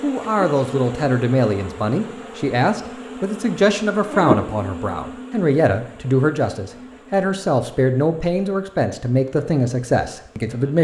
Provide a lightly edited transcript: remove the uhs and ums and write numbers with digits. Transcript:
"Who are those little tatterdemalions, Bunny?" she asked, with a suggestion of a frown upon her brow. Henrietta, to do her justice, had herself spared no pains or expense to make the thing a success. Tickets of admission